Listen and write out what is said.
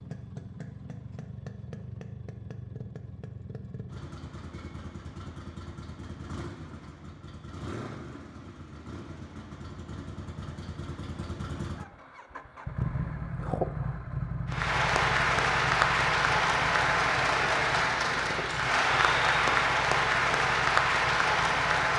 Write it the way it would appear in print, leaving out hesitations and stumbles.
(no speech)